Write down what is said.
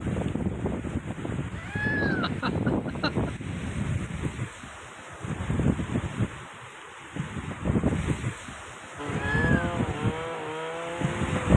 (no speech)